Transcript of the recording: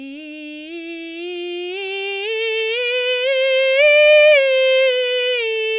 (no speech)